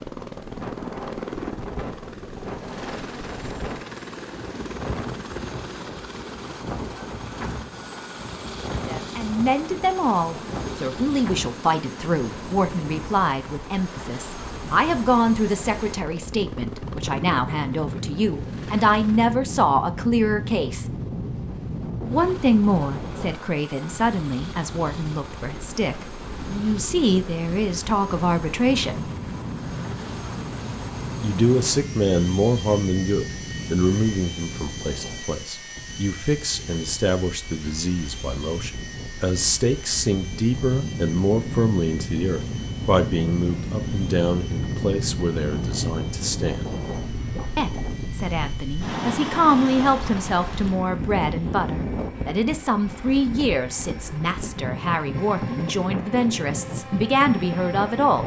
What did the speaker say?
And mended them all. Certainly we shall fight it through, Wharton replied with emphasis. I have gone through the Secretary's statement, which I now hand over to you, and I never saw a clearer case. One thing more, said Craven suddenly, as Wharton looked for his stick. You see, there is talk of arbitration. You do a sick man more harm than good in removing him from place to place. You fix and establish the disease by motion, as stakes sink deeper and more firmly into the earth by being moved up and down in the place where they are designed to stand. Said Anthony, as he calmly helped himself to more bread and butter, that it is some 3 years since Master Harry Wharton joined the Venturists and began to be heard of at all.